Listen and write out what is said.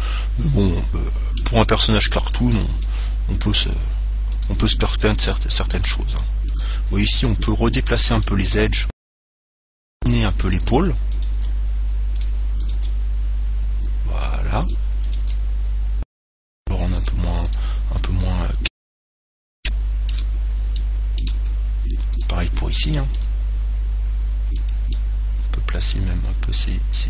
Mais bon, pour un personnage cartoon, on peut se permettre certaines choses. Bon, ici, on peut redéplacer un peu les edges, tourner un peu l'épaule. Voilà. On rend un peu moins. Pareil pour ici. On peut placer même un peu ces